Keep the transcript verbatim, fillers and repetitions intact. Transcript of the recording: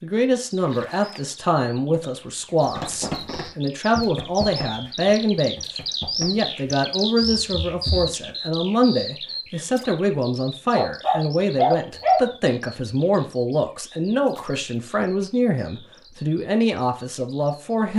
The greatest number at this time with us were squaws, and they traveled with all they had, bag and baggage, and yet they got over this river aforesaid, and on Monday they set their wigwams on fire, and away they went. But think of his mournful looks, and no Christian friend was near him to do any office of love for him.